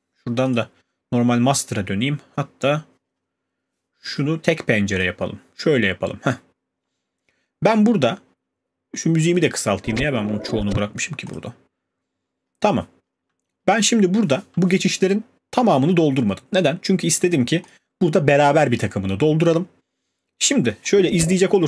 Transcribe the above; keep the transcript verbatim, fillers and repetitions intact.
Şuradan da normal master'a döneyim. Hatta şunu tek pencere yapalım. Şöyle yapalım. Heh. Ben burada şu müziğimi de kısaltayım. Niye ben bunun çoğunu bırakmışım ki burada? Tamam. Ben şimdi burada bu geçişlerin tamamını doldurmadım. Neden? Çünkü istedim ki burada beraber bir takımını dolduralım. Şimdi şöyle izleyecek olursak